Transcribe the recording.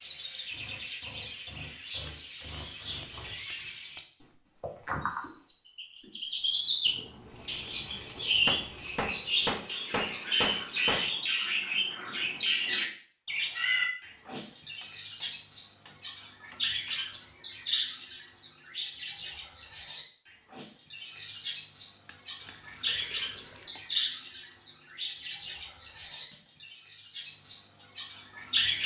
(no speech)